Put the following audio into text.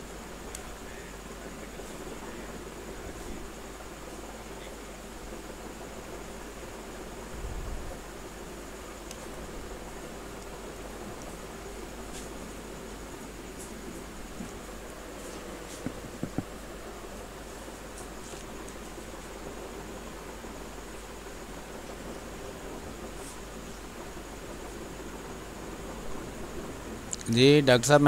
जी doctor साहब